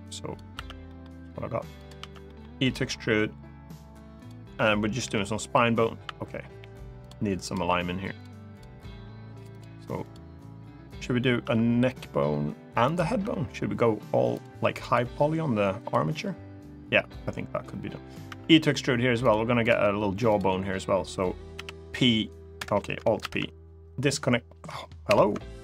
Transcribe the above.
So what I got. E to extrude. And we're just doing some spine bone. Okay. Need some alignment here. So should we do a neck bone and a head bone? Should we go all like high poly on the armature? Yeah, I think that could be done. E to extrude here as well. We're gonna get a little jawbone here as well. So P, okay, Alt P. Disconnect. Oh, hello.